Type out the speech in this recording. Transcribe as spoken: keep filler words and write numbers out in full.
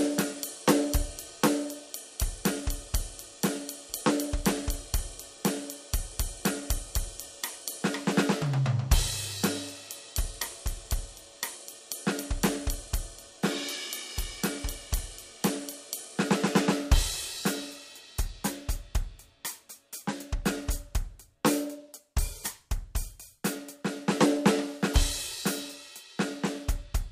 (no speech)